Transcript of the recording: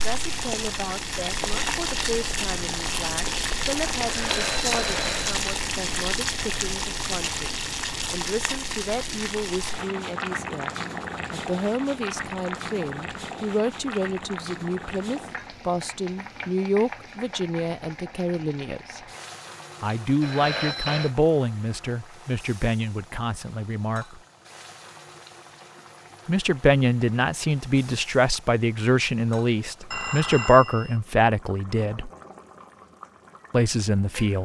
Does it tell about that not for the first time in his life, Philip hadn't discarded the somewhat spasmodic tickings of conscience, and listened to that evil whispering at his ear. At the home of his kind friend, he wrote to relatives in New Plymouth, Boston, New York, Virginia, and the Carolinas. "I do like your kind of bowling, Mr. Benyon would constantly remark. Mr. Benyon did not seem to be distressed by the exertion in the least. Mr. Barker emphatically did. Places in the field.